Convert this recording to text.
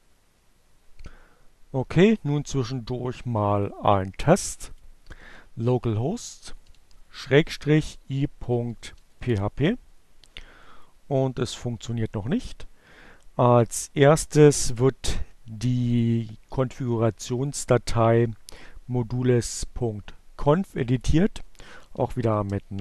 Okay, nun zwischendurch mal ein Test. Localhost /i.php und es funktioniert noch nicht. Als erstes wird die Konfigurationsdatei modules.conf editiert, auch wieder mit